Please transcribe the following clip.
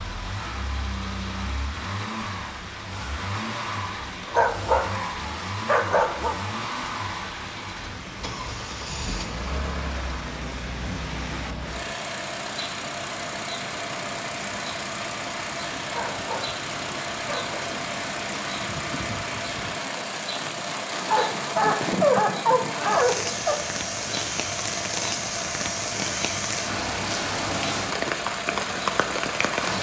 (no speech)